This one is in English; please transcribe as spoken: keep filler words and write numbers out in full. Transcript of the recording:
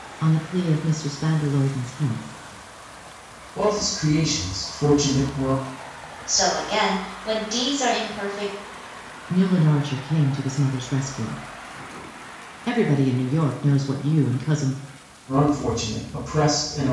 on the plea of Mistress van der Looijen's health. Was creation's fortunate work. So again, when deeds are imperfect... Newland Archer came to his mother's rescue. Everybody in New York knows what you and Cousin... are unfortunate, oppressed, and